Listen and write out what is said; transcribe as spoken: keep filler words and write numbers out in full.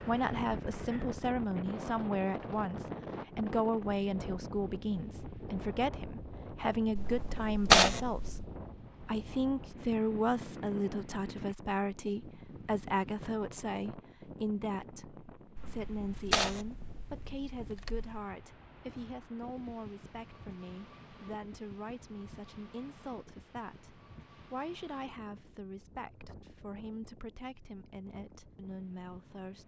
Why not have a simple ceremony somewhere at once, and go away until school begins, and forget him, having a good time by ourselves?" I think there was a little touch of asperity, as Agatha would say, in that, said Nancy Ellen. "But Kate has a good heart, if he has no more respect for me than to write me such an insult as that. Why should I have the respect for him to protect him in it?" Nunmehl Thirst